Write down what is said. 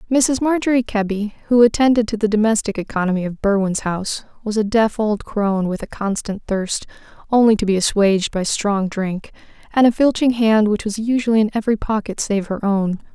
Mrs. Marjorie Kebby, who attended to the domestic economy of Berwin's house, was a deaf old crone with a constant thirst, only to be assuaged by strong drink, and a filching hand which was usually in every pocket save her own,